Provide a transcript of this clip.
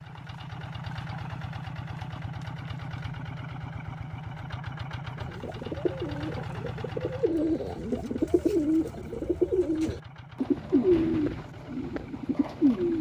(no speech)